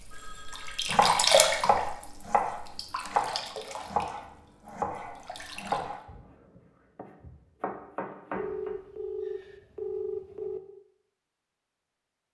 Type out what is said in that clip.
(no speech)